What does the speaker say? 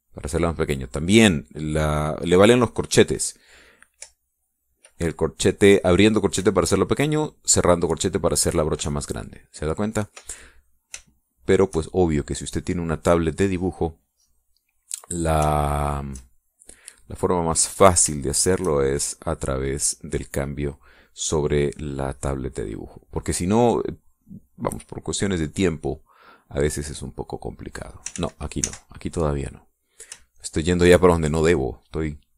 para hacerla más pequeña. También le valen los corchetes. El corchete, abriendo corchete para hacerlo pequeño, cerrando corchete para hacer la brocha más grande. ¿Se da cuenta? Pero pues obvio que si usted tiene una tablet de dibujo, la forma más fácil de hacerlo es a través del cambio sobre la tablet de dibujo. Porque si no, vamos, por cuestiones de tiempo, a veces es un poco complicado. No, aquí todavía no. Estoy yendo ya para donde no debo. Estoy